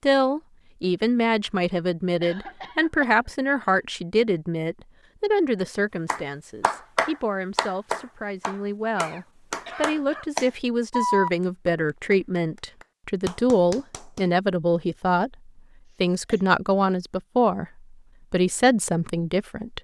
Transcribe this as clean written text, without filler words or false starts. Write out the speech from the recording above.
Still, even Madge might have admitted, and perhaps in her heart she did admit, that under the circumstances, he bore himself surprisingly well, that he looked as if he was deserving of better treatment. After the duel, inevitable he thought, things could not go on as before, but he said something different.